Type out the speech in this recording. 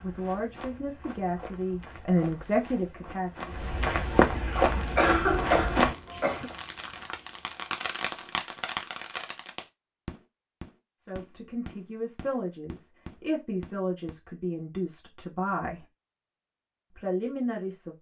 with large business sagacity and an executive capacity. Soap to contiguous villages, if these villages could be induced to buy. Preliminary